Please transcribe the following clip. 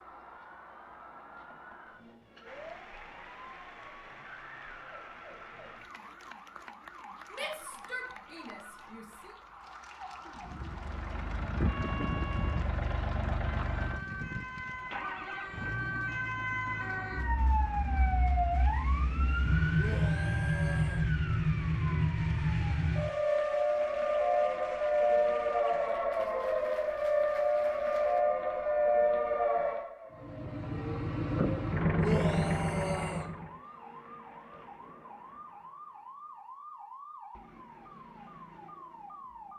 (no speech)